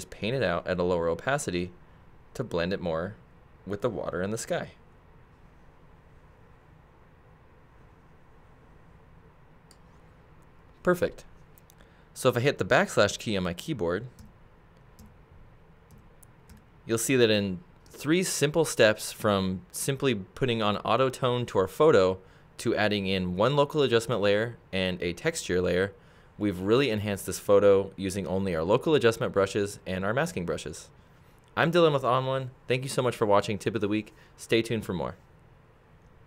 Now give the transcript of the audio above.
paint it out at a lower opacity to blend it more with the water and the sky. Perfect. So if I hit the backslash key on my keyboard, you'll see that in 3 simple steps, from simply putting on auto tone to our photo to adding in 1 local adjustment layer and a texture layer, we've really enhanced this photo using only our local adjustment brushes and our masking brushes. I'm Dylan with On1. Thank you so much for watching Tip of the Week. Stay tuned for more.